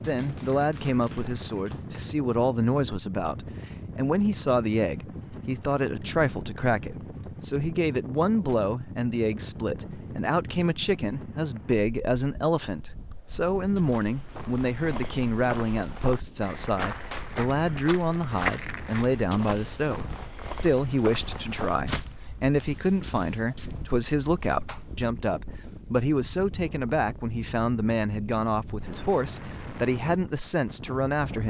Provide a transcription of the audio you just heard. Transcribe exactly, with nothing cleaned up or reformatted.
Then the lad came up with his sword to see what all the noise was about, and when he saw the egg he thought it a trifle to crack it, so he gave it one blow and the egg split, and out came a chicken as big as an elephant. So in the morning, when they heard the King rattling at the posts outside, the lad drew on the hide and lay down by the stove. Still he wished to try, and if he couldn't find her, 'twas his lookout jumped up, but he was so taken aback when he found the man had gone off with his horse that he hadn't the sense to run after him.